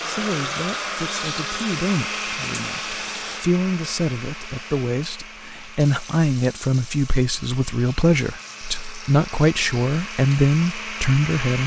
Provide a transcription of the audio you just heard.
"Say, that fits like a T, don't it?" he remarked, feeling the set of it at the waist, and eyeing it from a few paces with real pleasure. Not quite sure, and then turned her head